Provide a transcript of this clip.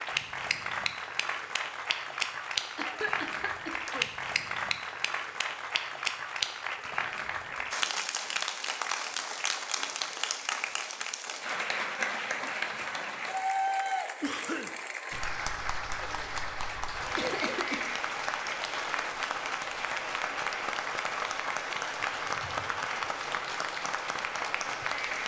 (no speech)